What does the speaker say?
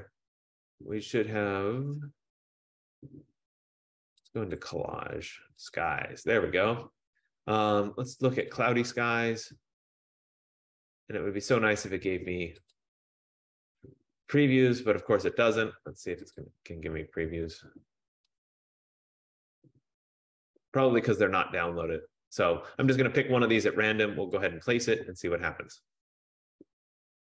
we should have, let's go into collage, skies. There we go. Let's look at cloudy skies. And it would be so nice if it gave me previews, but of course it doesn't. Let's see if it can give me previews. Probably because they're not downloaded. So I'm just going to pick one of these at random. We'll go ahead and place it and see what happens.